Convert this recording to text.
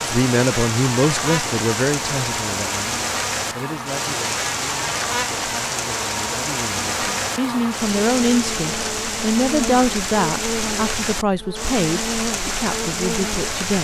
3 men upon whom most rested were very taciturn that night, and it is likely that reasoning from their own instinct, they never doubted that, after the price was paid, the captive would be put to death.